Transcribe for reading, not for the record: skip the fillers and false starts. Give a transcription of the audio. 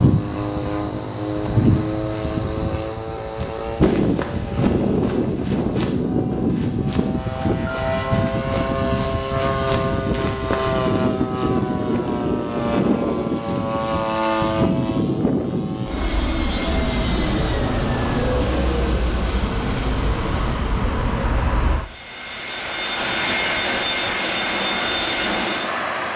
(no speech)